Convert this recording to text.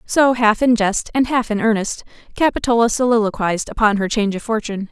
So, half in jest and half in earnest, Capitola soliloquized upon her change of fortune.